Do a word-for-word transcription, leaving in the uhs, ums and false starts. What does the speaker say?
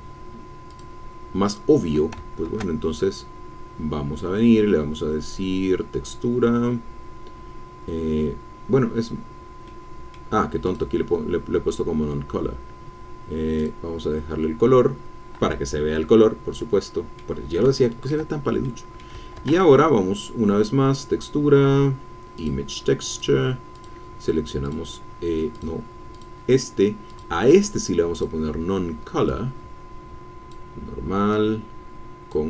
más obvio, pues bueno, entonces vamos a venir, le vamos a decir textura. Eh, bueno, es... Ah, qué tonto, aquí le, le, le he puesto como non-color. Eh, vamos a dejarle el color, para que se vea el color, por supuesto. Por, ya lo decía, que se ve tan paliducho. Y ahora vamos una vez más, textura, image texture. Seleccionamos, eh, no, este. A este sí le vamos a poner non-color. Normal, con